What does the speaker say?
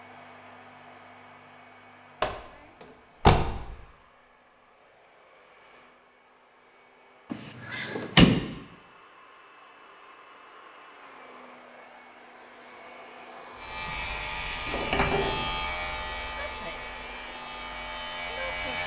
Perfect.